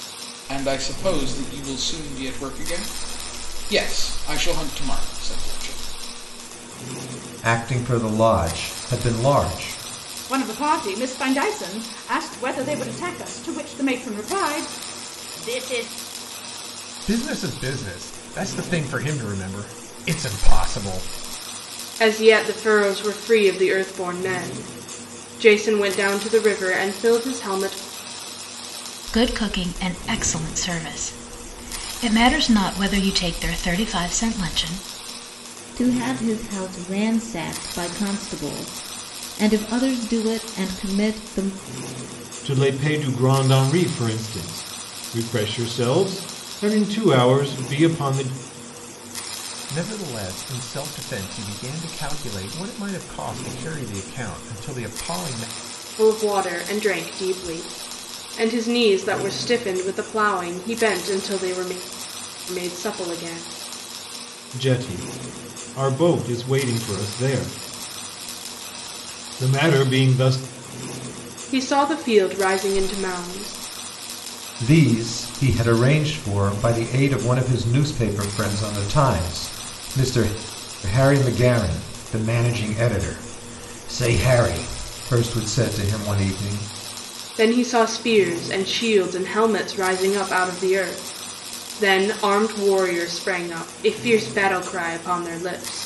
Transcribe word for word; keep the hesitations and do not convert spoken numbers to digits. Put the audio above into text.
And I suppose that you will soon be at work again? Yes, I shall hunt tomorrow, said Fortune. Acting for the lodge had been large. One of the party, Miss Van Dyson, asked whether they would attack us, to which the matron replied, This is... Business is business. That's the thing for him to remember. It's impossible. As yet the furrows were free of the earthborn men. Jason went down to the river and filled his helmet. Good cooking and excellent service. It matters not whether you take their thirty-five cent luncheon. To have his house ransacked by constables, and if others do it and commit them... To les Pays du Grand Henri, for instance. Refresh yourselves, and in two hours be upon the... Nevertheless, in self-defense he began to calculate what it might have cost to carry the account until the appalling... Full of water and drank deeply, and his knees that were stiffened with the ploughing he bent until they were ma- made supple again. Jetty, our boat is waiting for us there. The matter being thus... He saw the field rising into mounds. These he had arranged for by the aid of one of his newspaper friends on the Times, Mister Harry McGarren, the managing editor. Say, Harry, Firstwood said to him one evening. Then he saw spears and shields and helmets rising up out of the earth. Then armed warriors sprang up, a fierce battle cry upon their lips.